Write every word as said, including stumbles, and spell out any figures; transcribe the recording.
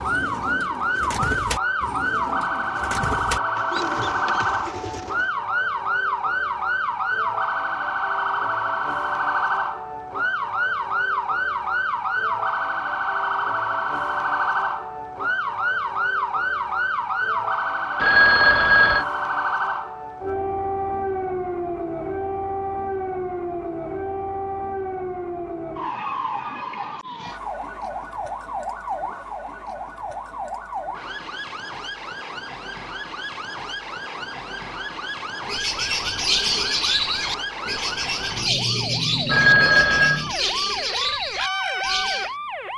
(no speech)